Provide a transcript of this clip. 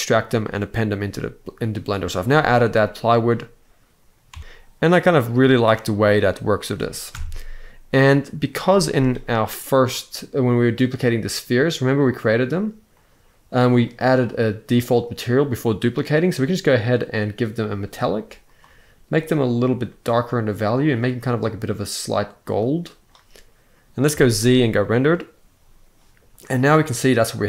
extract them and append them into Blender. So I've now added that plywood, and I kind of really like the way that works with this. And because in our first, when we were duplicating the spheres, remember we created them, and we added a default material before duplicating. So we can just go ahead and give them a metallic, make them a little bit darker in the value, and make them kind of like a bit of a slight gold. And let's go Z and go rendered. And now we can see that's what we